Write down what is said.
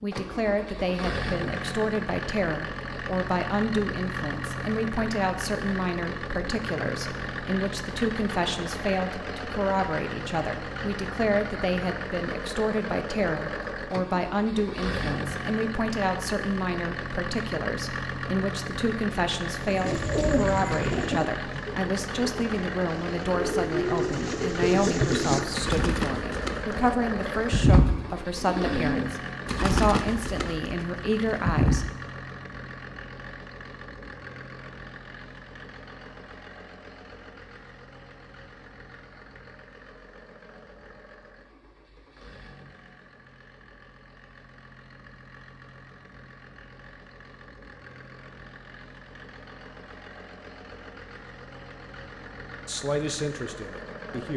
We declare that they had been extorted by terror or by undue influence, and we pointed out certain minor particulars in which the two confessions failed to corroborate each other. We declared that they had been extorted by terror or by undue influence, and we pointed out certain minor particulars in which the two confessions failed to corroborate each other. I was just leaving the room when the door suddenly opened, and Naomi herself stood before me. Recovering the first shock of her sudden appearance, I saw instantly in her eager eyes slightest interest in it.